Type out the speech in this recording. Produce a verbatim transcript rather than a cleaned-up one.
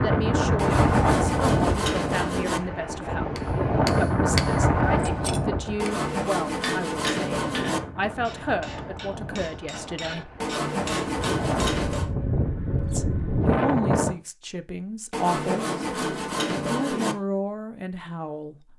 let me assure you that once you are born, you get down here in the best of health. But, Missus I think that you, well, I will say, I felt hurt at what occurred yesterday. It only seeks chippings, offals. Let him roar and howl.